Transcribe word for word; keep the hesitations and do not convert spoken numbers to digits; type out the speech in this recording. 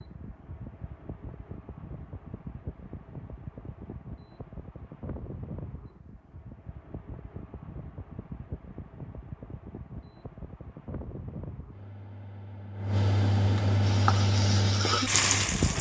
(no speech)